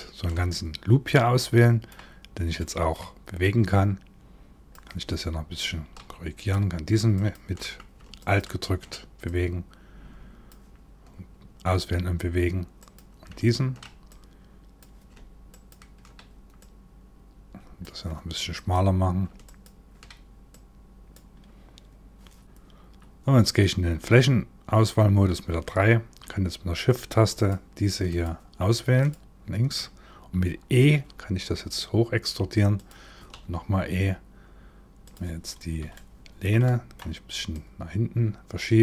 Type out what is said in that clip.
so einen ganzen Loop hier auswählen, den ich jetzt auch bewegen kann. Kann ich das ja noch ein bisschen korrigieren, kann diesen mit Alt gedrückt bewegen, auswählen und bewegen und diesen. Und das ja noch ein bisschen schmaler machen. Und jetzt gehe ich in den Flächenauswahlmodus mit der 3, kann jetzt mit der Shift-Taste diese hier auswählen, links. Und mit E kann ich das jetzt hoch extrudieren. Und nochmal E. Jetzt die Lehne kann ich ein bisschen nach hinten verschieben.